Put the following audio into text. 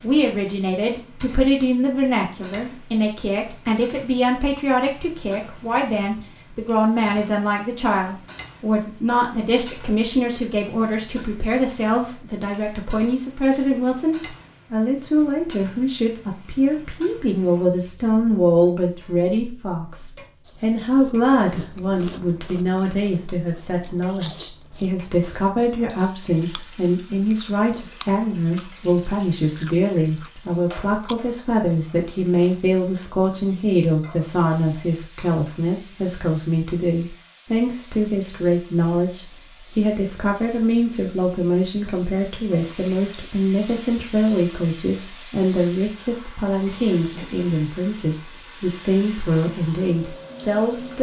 We originated, to put it in the vernacular, in a kick, and if it be unpatriotic to kick, why then the grown man is unlike the child. Were not the district commissioners who gave orders to prepare the cells the direct appointees of President Wilson? A little later who should appear peeping over the stone wall but Reddy Fox. And how glad one would be nowadays to have such knowledge. He has discovered your absence, and in his righteous anger will punish you severely. I will pluck off his feathers that he may feel the scorching heat of the sun as his carelessness has caused me to do. Thanks to this great knowledge, he had discovered a means of locomotion compared to which the most magnificent railway coaches and the richest palanquins of Indian princes would seem poor indeed. Tells